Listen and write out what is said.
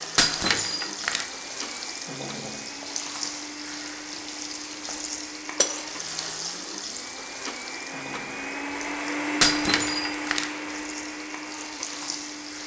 (no speech)